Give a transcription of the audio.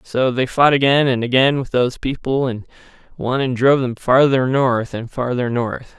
So they fought again and again with those people and won and drove them farther north and farther north.